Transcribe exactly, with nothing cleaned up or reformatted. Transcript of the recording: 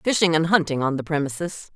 fishing and hunting on the premises.